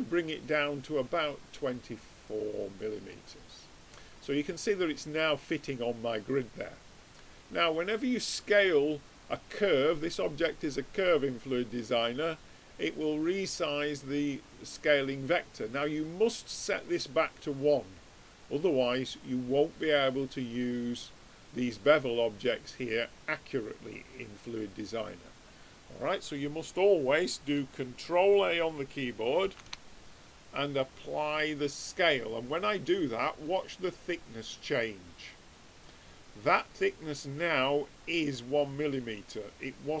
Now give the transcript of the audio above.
bring it down to about 24 millimeters. So you can see that it's now fitting on my grid there. Now whenever you scale a curve, this object is a curve in Fluid Designer, it will resize the scaling vector. Now you must set this back to 1, otherwise you won't be able to use these bevel objects here accurately in Fluid Designer. Alright, so you must always do Control A on the keyboard and apply the scale, and when I do that, watch the thickness change. That thickness now is 1 millimeter. It wasn't